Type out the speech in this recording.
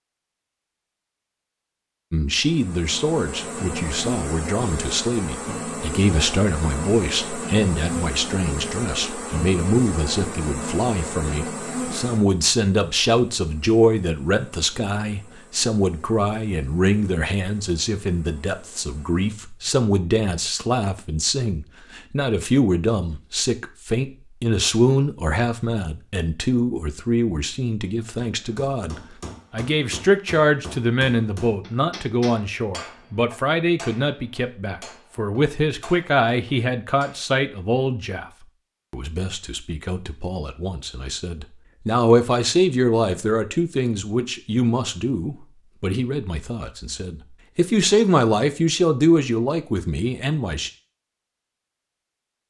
Sheathed their swords, which you saw were drawn to slay me. They gave a start at my voice, and at my strange dress, and made a move as if they would fly from me. Some would send up shouts of joy that rent the sky. Some would cry and wring their hands as if in the depths of grief. Some would dance, laugh, and sing. Not a few were dumb, sick, faint, in a swoon, or half mad, and 2 or 3 were seen to give thanks to God. I gave strict charge to the men in the boat not to go on shore, but Friday could not be kept back, for with his quick eye he had caught sight of old Jaff. It was best to speak out to Paul at once, and I said, "Now, if I save your life, there are 2 things which you must do." But he read my thoughts and said, "If you save my life, you shall do as you like with me and my